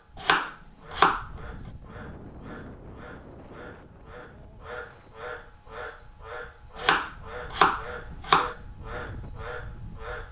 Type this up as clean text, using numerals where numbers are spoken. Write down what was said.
(no speech)